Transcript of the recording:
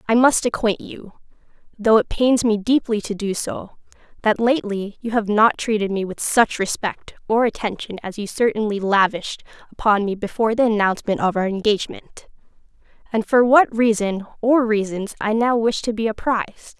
I must acquaint you, though it pains me deeply to do so, that lately you have not treated me with such respect or attention as you certainly lavished upon me before the announcement of our engagement. And for what reason or reasons I now wish to be apprised.